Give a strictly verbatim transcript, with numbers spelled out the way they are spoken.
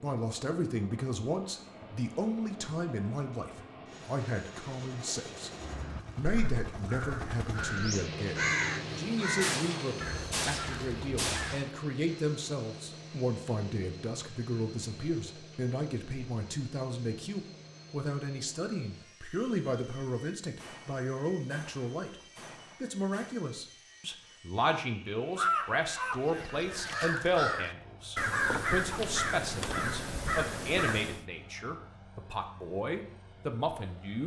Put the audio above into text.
I lost everything because once, the only time in my life, I had common sense. May that never happen to me again. Geniuses read after a great deal and create themselves. One fine day at dusk, the girl disappears, and I get paid my two thousand A Q without any studying, purely by the power of instinct, by your own natural light. It's miraculous. Lodging bills, brass door plates, and bell handles, the principal specimens of animated nature, the pot boy, the muffin dude,